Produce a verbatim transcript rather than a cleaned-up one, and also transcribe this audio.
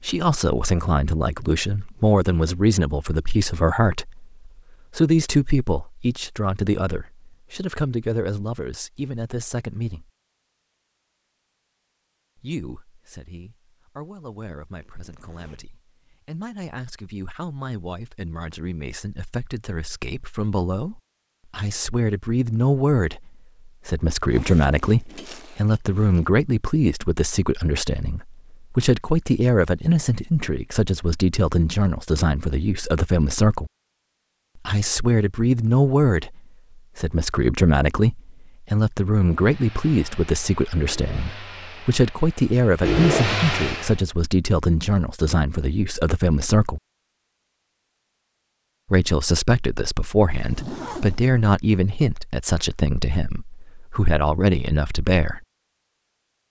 She also was inclined to like Lucian more than was reasonable for the peace of her heart. So these two people, each drawn to the other, should have come together as lovers even at this second meeting. "You," said he, "are well aware of my present calamity, and might I ask of you how my wife and Marjorie Mason effected their escape from below?" "I swear to breathe no word," said Miss Greeb dramatically, and left the room greatly pleased with this secret understanding, which had quite the air of an innocent intrigue such as was detailed in journals designed for the use of the family circle. "I swear to breathe no word," said Miss Greeb dramatically, and left the room greatly pleased with this secret understanding, which had quite the air of an innocent intrigue such as was detailed in journals designed for the use of the family circle. Rachel suspected this beforehand, but dare not even hint at such a thing to him, who had already enough to bear.